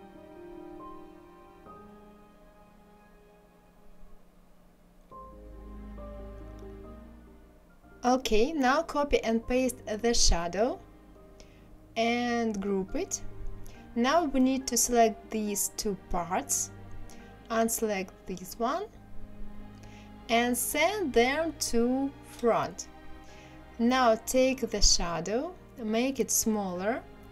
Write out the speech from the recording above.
Okay, now copy and paste the shadow and group it. Now we need to select these two parts, unselect this one and send them to front. Now take the shadow, make it smaller